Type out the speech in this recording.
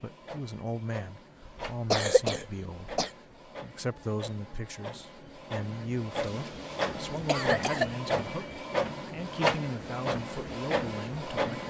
but he was an old man. All men seemed to be old, except those in the pictures. And you, Philip, swung over the headlands on a hook, and keeping in the 1,000-foot local lane to direct